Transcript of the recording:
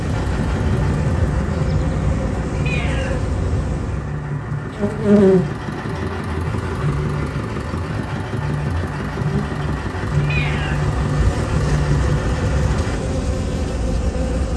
(no speech)